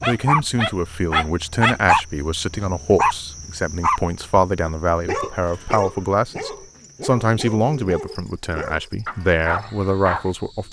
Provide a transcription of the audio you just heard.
They came soon to a field in which Turner Ashby was sitting on a horse, examining points farther down the valley with a pair of powerful glasses. Sometimes he longed to be at the front with Turner Ashby. There, where the rifles were